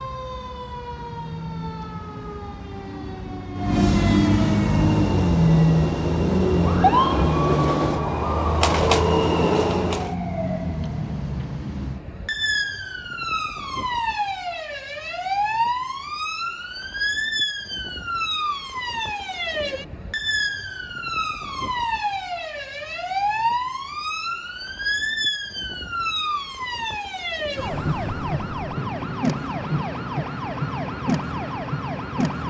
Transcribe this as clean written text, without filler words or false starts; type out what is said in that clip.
(no speech)